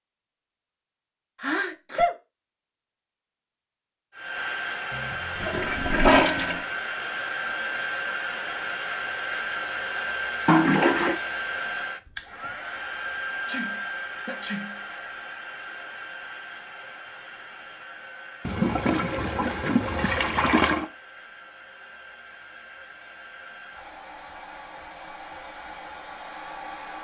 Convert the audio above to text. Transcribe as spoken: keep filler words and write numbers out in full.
(no speech)